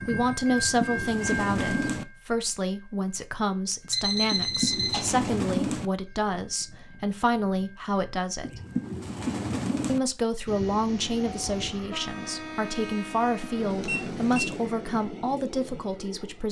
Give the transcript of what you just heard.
We want to know several things about it. Firstly, whence it comes, its dynamics. Secondly, what it does. And finally, how it does it. We must go through a long chain of associations, are taken far afield, and must overcome all the difficulties which present